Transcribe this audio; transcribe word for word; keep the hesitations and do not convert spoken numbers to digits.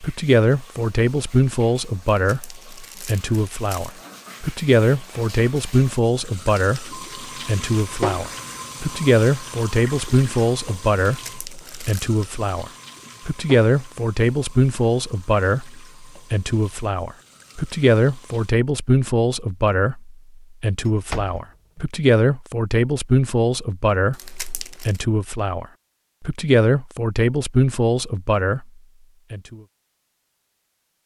Cook together four tablespoonfuls of butter and two of flour. Cook together four tablespoonfuls of butter and two of flour. Cook together four tablespoonfuls of butter and two of flour. Cook together four tablespoonfuls of butter and two of flour. Cook together four tablespoonfuls of butter and two of flour. Cook together four tablespoonfuls of butter and two of flour. Cook together four tablespoonfuls of butter and two of